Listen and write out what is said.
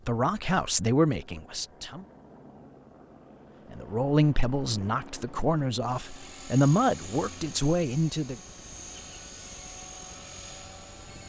The rock house they were making was tumbling, and the rolling pebbles knocked the corners off, and the mud worked its way into the...